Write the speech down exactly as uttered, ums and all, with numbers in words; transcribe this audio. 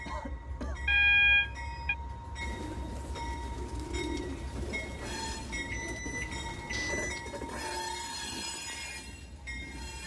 (no speech)